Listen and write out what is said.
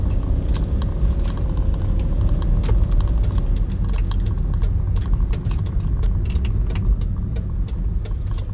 (no speech)